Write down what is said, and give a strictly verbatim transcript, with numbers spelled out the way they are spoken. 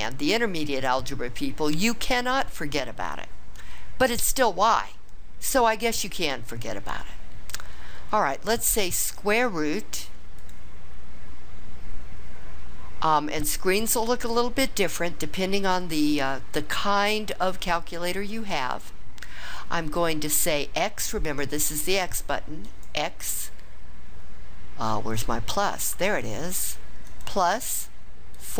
And the intermediate algebra people, you cannot forget about it. But it's still y, so I guess you can forget about it. All right, let's say square root, um, and screens will look a little bit different depending on the, uh, the kind of calculator you have. I'm going to say x, remember this is the x button, x, uh, where's my plus? There it is, plus